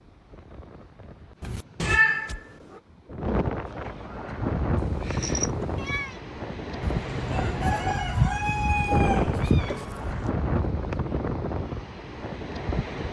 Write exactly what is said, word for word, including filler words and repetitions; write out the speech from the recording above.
(no speech)